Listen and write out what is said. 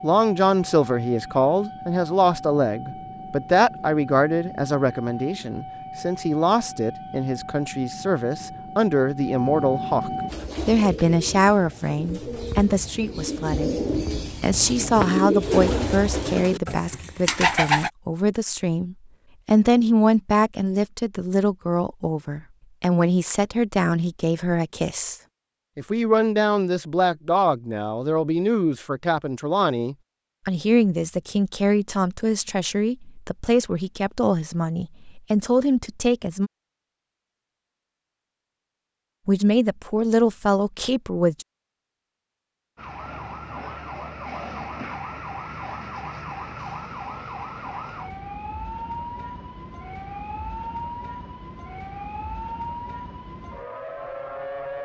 Long John Silver he is called, and has lost a leg. But that I regarded as a recommendation, since he lost it in his country's service under the immortal Hawk. There had been a shower of rain, and the street was flooded. As she saw how the boy first carried the basket with the dinner over the stream, and then he went back and lifted the little girl over, and when he set her down he gave her a kiss. If we run down this black dog now, there'll be news for Captain Trelawney. On hearing this, the king carried Tom to his treasury, the place where he kept all his money, and told him to take as much, which made the poor little fellow caper with joy.